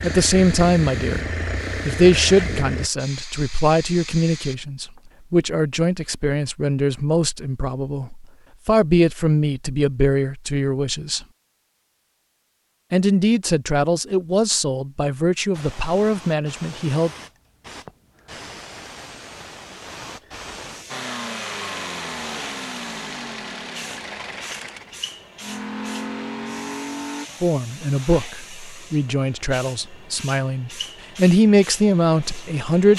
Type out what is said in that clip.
At the same time, my dear, if they should condescend to reply to your communications, which our joint experience renders most improbable, far be it from me to be a barrier to your wishes. And indeed, said Traddles, it was sold by virtue of the power of management he held. Form in a book, rejoined Traddles, smiling, and he makes the amount 100